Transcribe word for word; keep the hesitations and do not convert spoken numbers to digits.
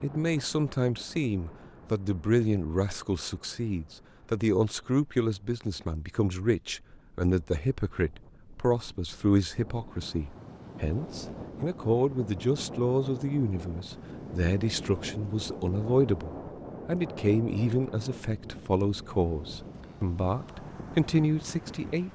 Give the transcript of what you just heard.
It may sometimes seem that the brilliant rascal succeeds, that the unscrupulous businessman becomes rich, and that the hypocrite prospers through his hypocrisy. Hence, in accord with the just laws of the universe, their destruction was unavoidable, and it came even as effect follows cause. Embarked continued sixty-eight